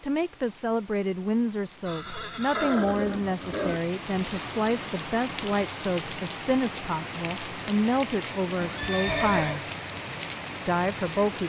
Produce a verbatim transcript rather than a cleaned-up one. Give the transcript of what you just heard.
To make the celebrated Windsor soap, nothing more is necessary than to slice the best white soap as thin as possible and melt it over a slow fire. Dye for bulky